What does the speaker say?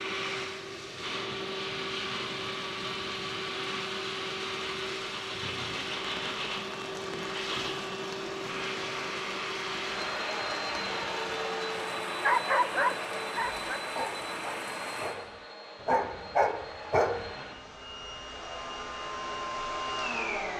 (no speech)